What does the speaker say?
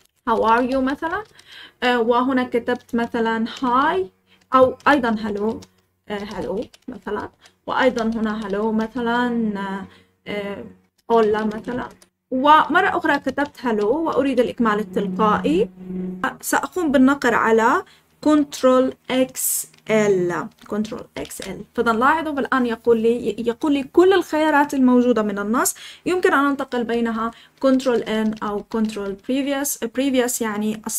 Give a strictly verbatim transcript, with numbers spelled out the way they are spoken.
how are you مثلا، آه وهنا كتبت مثلا hi أو أيضا hello، آه hello مثلا، وأيضا هنا hello مثلا آه hola مثلا، ومرة أخرى كتبت hello وأريد الإكمال التلقائي. سأقوم بالنقر على كنترول إكس إل، كنترول إكس إل. فإذا لاحظوا الآن يقول لي يقول لي كل الخيارات الموجودة من النص يمكن أن أنتقل بينها كنترول إن أو كنترول previous previous يعني